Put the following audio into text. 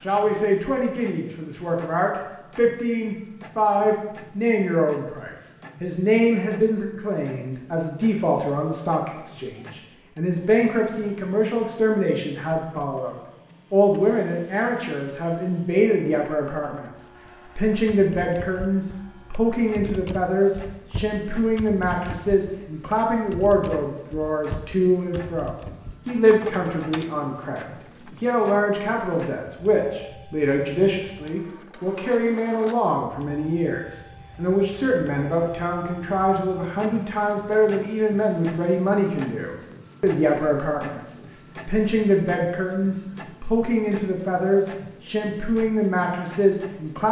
Shall we say 20 guineas for this work of art? 15, 5, name your own price. His name had been proclaimed as a defaulter on the stock exchange, and his bankruptcy and commercial extermination had followed. Old women and amateurs have invaded the upper apartments, pinching the bed curtains, poking into the feathers, shampooing the mattresses, and clapping the wardrobe drawers to and fro. He lived comfortably on credit. He had a large capital debt, which, laid out judiciously, will carry a man along for many years, and in which certain men about town contrive to live 100 times better than even men with ready money can do. In the upper apartments, pinching the bed curtains, poking into the feathers, shampooing the mattresses, and clapping